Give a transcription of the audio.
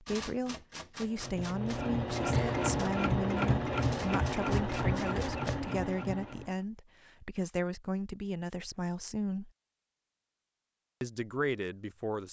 "Gabriel, will you stay on with me?" she said, smiling winningly, and not troubling to bring her lips quite together again at the end, because there was going to be another smile soon. Is degraded before the